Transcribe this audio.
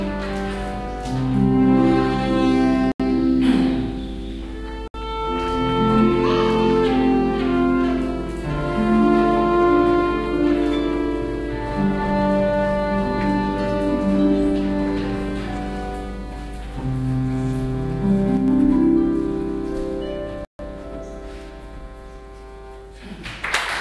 (no speech)